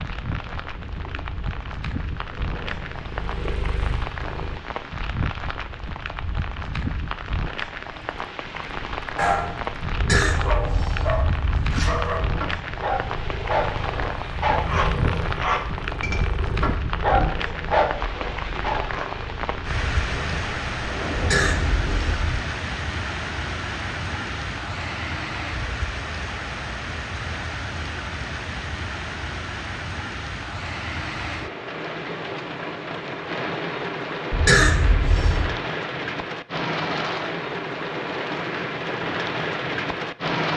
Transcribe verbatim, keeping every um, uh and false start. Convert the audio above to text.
(no speech)